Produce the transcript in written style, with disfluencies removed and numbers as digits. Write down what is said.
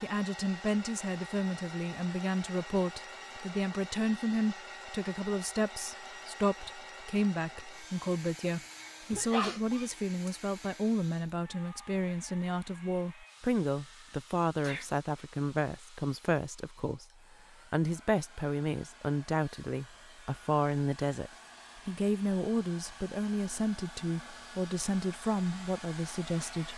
The adjutant bent his head affirmatively and began to report that the Emperor turned from him, took a couple of steps, stopped, came back, and called Berthier. He saw that what he was feeling was felt by all the men about him experienced in the art of war. Pringle, the father of South African verse, comes first, of course, and his best poem is, undoubtedly, Afar in the Desert. He gave no orders, but only assented to, or dissented from, what others suggested.